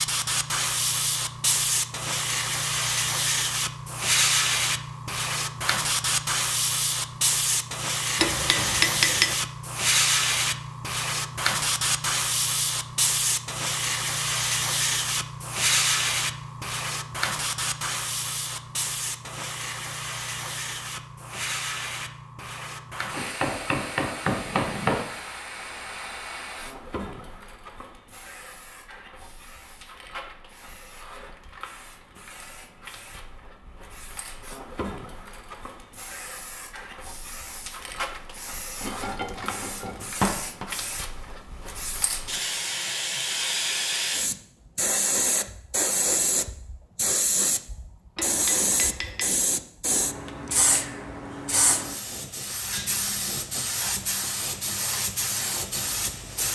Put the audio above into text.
(no speech)